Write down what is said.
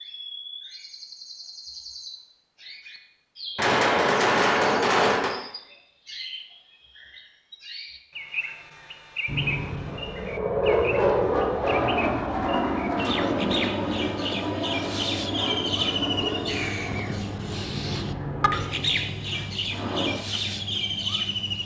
(no speech)